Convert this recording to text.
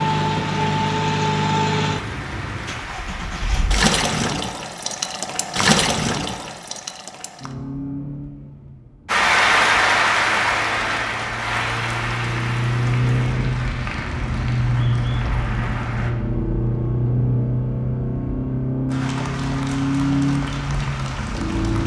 (no speech)